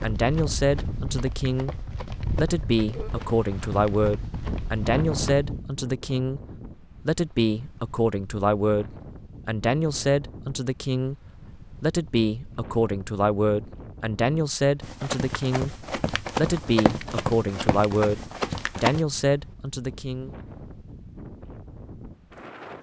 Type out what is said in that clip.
And Daniel said unto the king, Let it be according to thy word. And Daniel said unto the king, Let it be according to thy word. And Daniel said unto the king, Let it be according to thy word. And Daniel said unto the king, Let it be according to thy word. Daniel said unto the king,